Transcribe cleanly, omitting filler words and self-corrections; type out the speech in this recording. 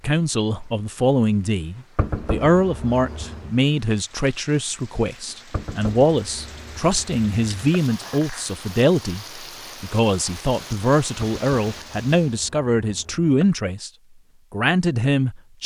Council of the following day, the Earl of March made his treacherous request, and Wallace, trusting his vehement oaths of fidelity, because he thought the versatile Earl had now discovered his true interest, granted him